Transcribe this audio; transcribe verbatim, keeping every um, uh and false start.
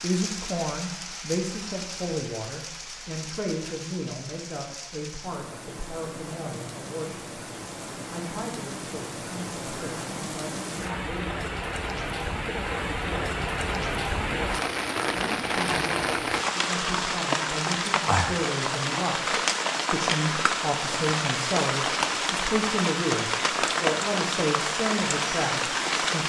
Using corn, basis of holy water, and trays of meal make up a part of the paraphernalia of worship. I try to restore kitchen, offices, and cellars is placed in the rear, or let us say, stone of the track